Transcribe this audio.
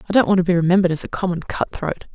I don't want to be remembered as a common cutthroat.